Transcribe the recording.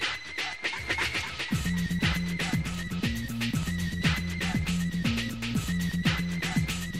(no speech)